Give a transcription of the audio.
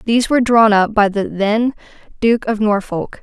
These were drawn up by the then Duke of Norfolk.